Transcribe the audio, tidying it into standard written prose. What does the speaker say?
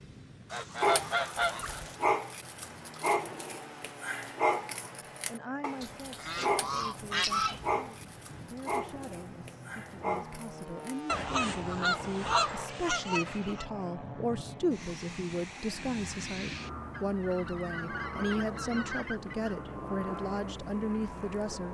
And I myself the shadow as possible. Any stranger will not see, especially if he be tall, or stoop as if he would disguise his height. One rolled away, and he had some trouble to get it, for it had lodged underneath the dresser,